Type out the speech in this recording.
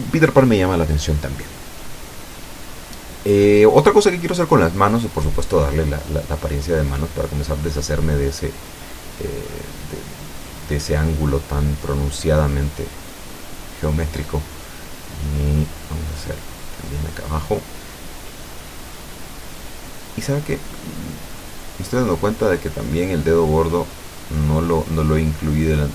Peter Pan me llama la atención también. Otra cosa que quiero hacer con las manos es, por supuesto, darle la apariencia de manos para comenzar a deshacerme de ese ángulo tan pronunciadamente geométrico. Y vamos a hacer también acá abajo. Y sabe que me estoy dando cuenta de que también el dedo gordo no lo incluí